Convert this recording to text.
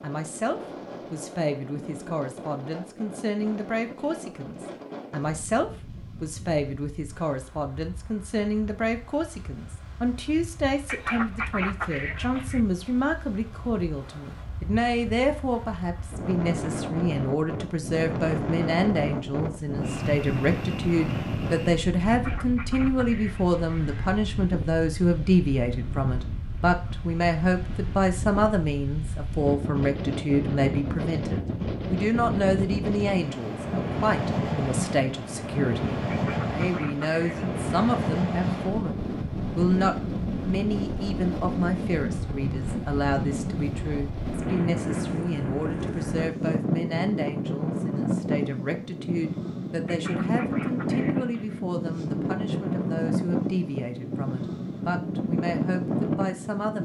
I myself was favoured with his correspondence concerning the brave Corsicans. On Tuesday, September the 23rd, Johnson was remarkably cordial to me. It may therefore perhaps be necessary, in order to preserve both men and angels in a state of rectitude, that they should have continually before them the punishment of those who have deviated from it. But we may hope that by some other means a fall from rectitude may be prevented. We do not know that even the angels are quite in a state of security. Nay, we know that some of them have fallen. Will not many even of my fairest readers allow this to be true? It be necessary, in order to preserve both men and angels in a state of rectitude, that they should have continually before them the punishment of those who have deviated from it. But we may hope that by some other